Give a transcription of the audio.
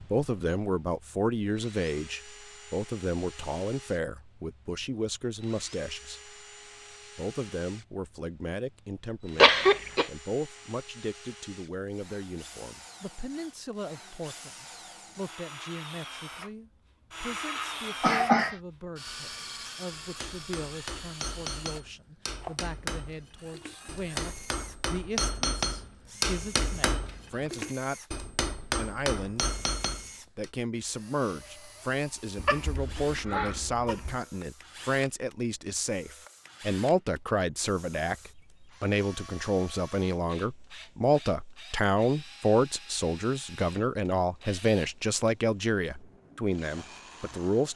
Both of them were about 40 years of age. Both of them were tall and fair, with bushy whiskers and mustaches. Both of them were phlegmatic in temperament, and both much addicted to the wearing of their uniform. The peninsula of Portland, looked at geometrically, presents the appearance of a bird's head, of which the bill is turned toward the ocean, the back of the head towards Weymouth. The isthmus is its neck. France is not an island that can be submerged. France is an integral portion of a solid continent. France, at least, is safe. And Malta, cried Servadac, unable to control himself any longer. Malta, town, forts, soldiers, governor, and all, has vanished, just like Algeria between them. But the rules